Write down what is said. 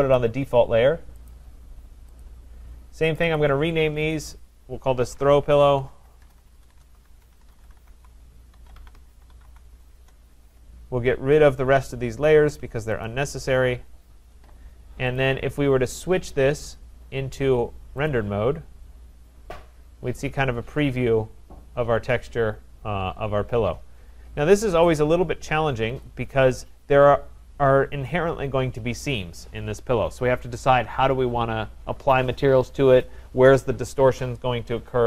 put it on the default layer. Same thing, I'm going to rename these. We'll call this throw pillow. We'll get rid of the rest of these layers because they're unnecessary. And then if we were to switch this into rendered mode, we'd see kind of a preview of our texture of our pillow. Now this is always a little bit challenging because there are inherently going to be seams in this pillow. So we have to decide how do we want to apply materials to it, where's the distortion going to occur.